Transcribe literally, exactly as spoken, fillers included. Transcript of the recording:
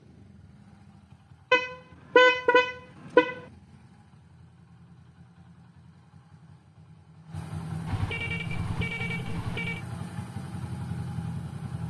(no speech)